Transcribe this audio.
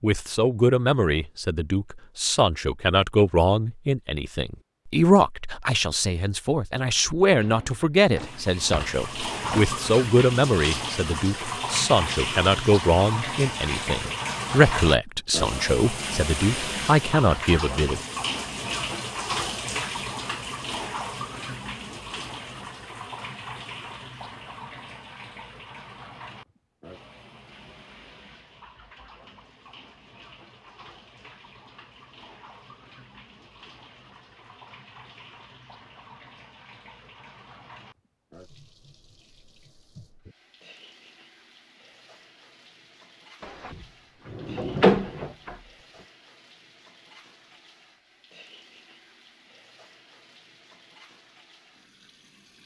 "With so good a memory," said the Duke, "Sancho cannot go wrong in anything." "Eruct, I shall say henceforth, and I swear not to forget it," said Sancho. "With so good a memory," said the Duke, "Sancho cannot go wrong in anything." "Recollect, Sancho," said the Duke, "I cannot give a bit of